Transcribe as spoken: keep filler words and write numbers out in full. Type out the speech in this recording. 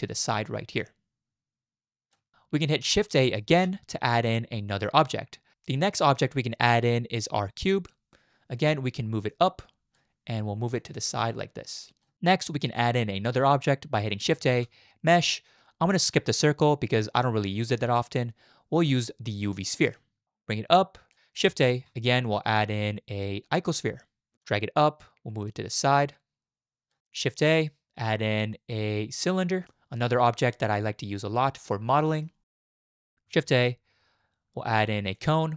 to the side right here. We can hit Shift A again to add in another object. The next object we can add in is our cube. Again, we can move it up and we'll move it to the side like this. Next, we can add in another object by hitting Shift A, Mesh. I'm going to skip the circle because I don't really use it that often. We'll use the U V sphere. Bring it up, Shift A. Again, we'll add in a icosphere. Drag it up, we'll move it to the side. Shift A, add in a cylinder, another object that I like to use a lot for modeling. Shift A, we'll add in a cone.